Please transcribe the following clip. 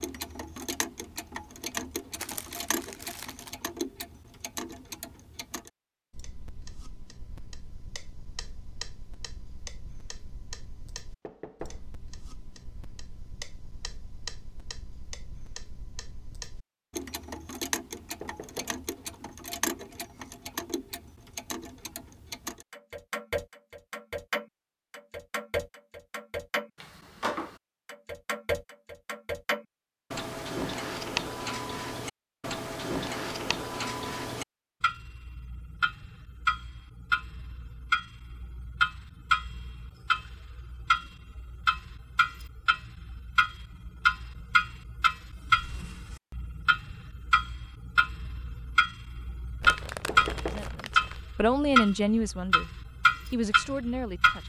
But only an ingenuous wonder. He was extraordinarily touched.